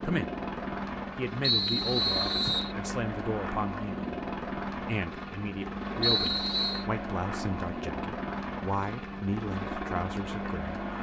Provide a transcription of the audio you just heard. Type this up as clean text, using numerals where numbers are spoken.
Come in. He admitted the older officer and slammed the door upon landing, and immediately reopened it. White blouse and dark jacket, wide, knee-length trousers of gray,